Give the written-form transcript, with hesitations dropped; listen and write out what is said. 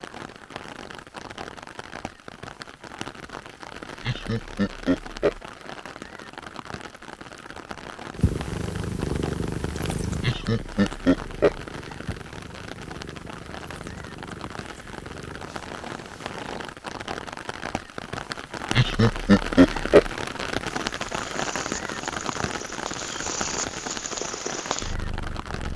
(no speech)